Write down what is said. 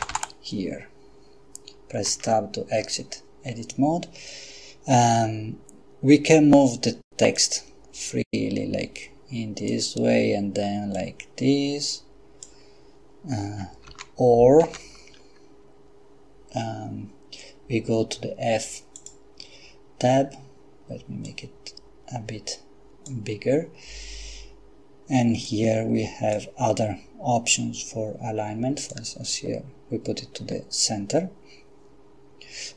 here. Press tab to exit edit mode. We can move the text freely, like in this way and then like this, or we go to the F tab. Let me make it a bit bigger, and here we have other options for alignment. For instance, here we put it to the center.